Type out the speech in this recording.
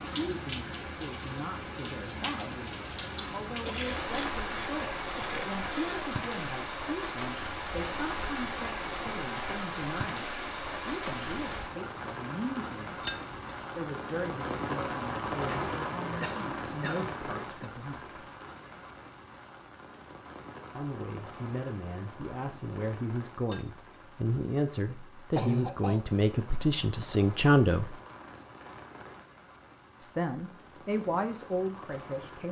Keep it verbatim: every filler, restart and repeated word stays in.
Cutie is not so very bad, although we're dreadfully short. When Felix is worrying about Susan, they sometimes get silly and change their minds. Susan really hates to amuse me. There was very little attention in the play about her on most parts of the night. On the way, he met a man who asked him where he was going, and he answered that he was going to make a petition to sing Chando. Then a wise old crayfish came